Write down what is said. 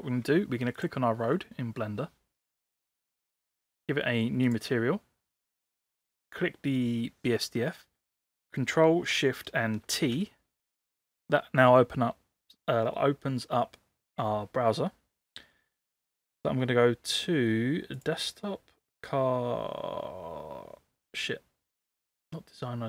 What we're going to do, we're going to click on our road in Blender, give it a new material, click the BSDF, Control, Shift and T. That now opens up our browser. So I'm going to go to desktop car shit. Not designer